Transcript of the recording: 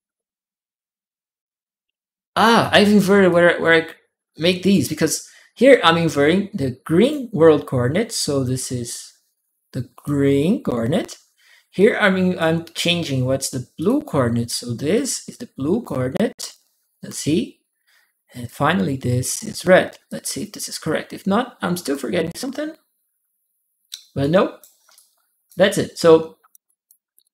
I've inverted where I make these, because here I'm inverting the green world coordinate. So this is the green coordinate. Here I'm changing what's the blue coordinate. So this is the blue coordinate. Let's see. And finally, this is red. Let's see if this is correct. If not, I'm still forgetting something. But nope. That's it. So